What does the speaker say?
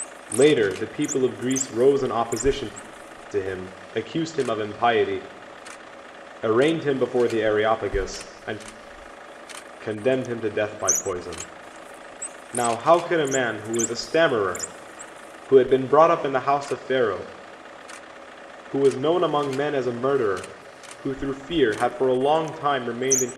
Later, the people of Greece rose in opposition to him, accused him of impiety, arraigned him before the Areopagus, and condemned him to death by poison. Now how could a man who was a stammerer, who had been brought up in the house of Pharaoh, who was known among men as a murderer, who through fear had for a long time remained in